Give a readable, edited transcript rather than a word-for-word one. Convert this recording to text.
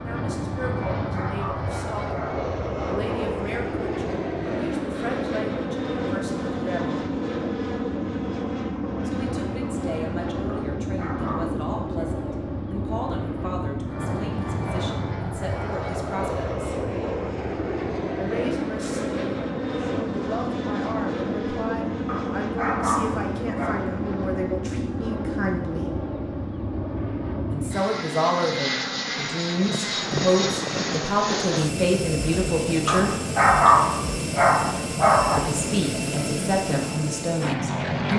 Countess Burgoyne was a native of Salter, a lady of rare culture, who used the French language in conversing with Railroad. So they took Wednesday a much earlier train than was at all pleasant, and called on her father to explain his position and set forth his prospects. I raised my sword, the belt in my arm, and replied, I'm going to see if I can't find a home where they will treat me kindly. And so it was all over. The dreams, the hopes, the palpitating faith in a beautiful future. But the speak and to set them on the stones.